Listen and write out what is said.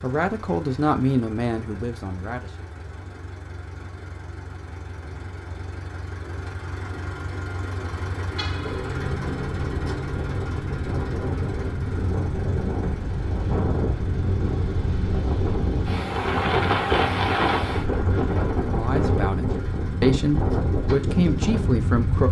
A radical does not mean a man who lives on radishes. Lies about it, which came chiefly from Crook